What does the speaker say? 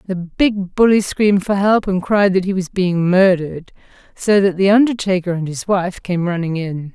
The big bully screamed for help and cried that he was being murdered, so that the undertaker and his wife came running in.